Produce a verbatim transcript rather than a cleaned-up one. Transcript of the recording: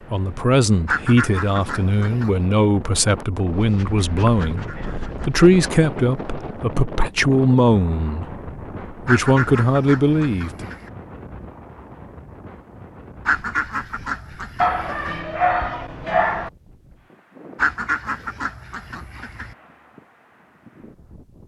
On the present heated afternoon, when no perceptible wind was blowing, the trees kept up a perpetual moan, which one could hardly believe.